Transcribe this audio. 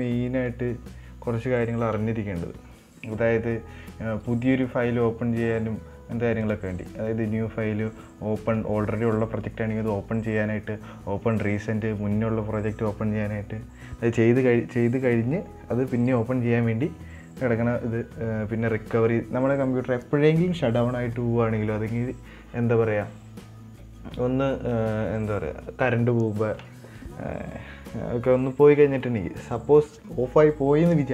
മെയിനായിട്ട് കുറച്ച് കാര്യങ്ങൾ അറിഞ്ഞിരിക്കേണ്ടത്. അതായത് പുതിയൊരു ഫയൽ ഓപ്പൺ ചെയ്യാനും അങ്ങനത്തെ കാര്യങ്ങളൊക്കെ വേണ്ടി, അതായത് ന്യൂ ഫയൽ ഓപ്പൺ ഓൾറെഡി ഉള്ള പ്രൊജക്റ്റ് ആണെങ്കിൽ അത് ഓപ്പൺ ചെയ്യാനായിട്ട്, ഓപ്പൺ റീസെൻറ്റ് മുന്നേ ഉള്ള പ്രോജക്റ്റ് ഓപ്പൺ ചെയ്യാനായിട്ട്, അത് ചെയ്ത് കഴിഞ്ഞ് അത് പിന്നെ ഓപ്പൺ ചെയ്യാൻ വേണ്ടി കിടക്കണ ഇത്. പിന്നെ റിക്കവറി, നമ്മുടെ കമ്പ്യൂട്ടർ എപ്പോഴെങ്കിലും ഷട്ട് ഡൗൺ ആയിട്ട് പോവുകയാണെങ്കിലും അതെങ്കിൽ എന്താ പറയുക, ഒന്ന് എന്താ പറയുക, കറണ്ട് പോകുമ്പോൾ ഒക്കെ ഒന്ന് പോയി കഴിഞ്ഞിട്ടുണ്ടെങ്കിൽ, സപ്പോസ് ഓഫായി പോയി എന്ന്